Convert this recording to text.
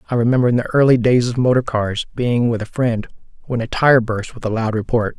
I remember in the early days of motor cars being with a friend when a tire burst with a loud report.